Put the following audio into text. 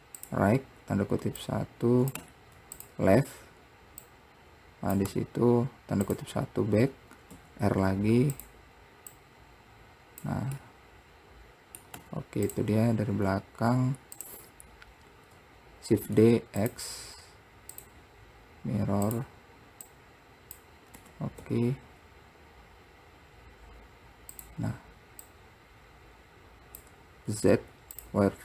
right tanda kutip 1, left, nah di situ tanda kutip 1 back, R lagi. Nah oke, itu dia dari belakang. Shift D, X, mirror. Oke. Nah Z, wireframe